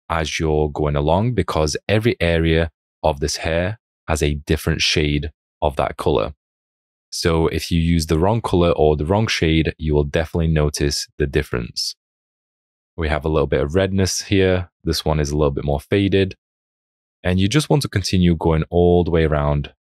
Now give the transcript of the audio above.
as you're going along, because every area of this hair has a different shade of that color. So if you use the wrong color or the wrong shade, you will definitely notice the difference. We have a little bit of redness here. This one is a little bit more faded. And you just want to continue going all the way around